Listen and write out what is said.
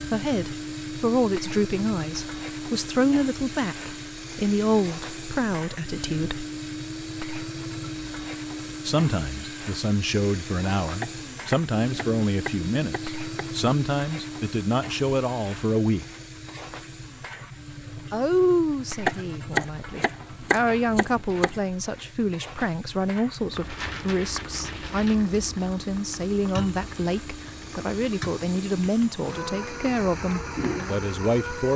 Her head, for all its drooping eyes, was thrown a little back in the old, proud attitude. Sometimes the sun showed for an hour, sometimes for only a few minutes, sometimes it did not show at all for a week. "Oh," said he, more lightly, "our young couple were playing such foolish pranks, running all sorts of risks, climbing this mountain, sailing on that lake, that I really thought they needed a mentor to take care of them." But his wife